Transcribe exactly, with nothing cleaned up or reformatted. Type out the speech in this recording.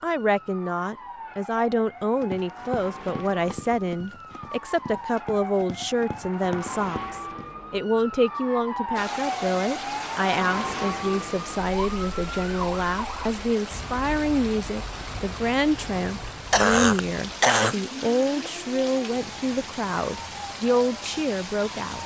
"I reckon not, as I don't own any clothes but what I set in, except a couple of old shirts and them socks." "It won't take you long to pack up, will it?" I asked as we subsided with a general laugh, as the inspiring music, the grand tramp, drew near, the old shrill went through the crowd, the old cheer broke out.